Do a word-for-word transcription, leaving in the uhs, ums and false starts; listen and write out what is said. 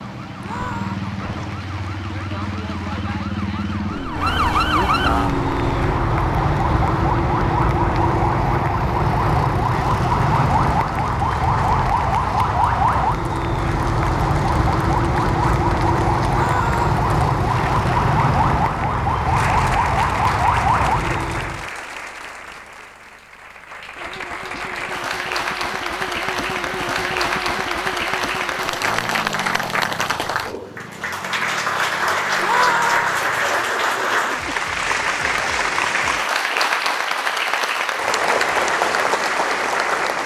(no speech)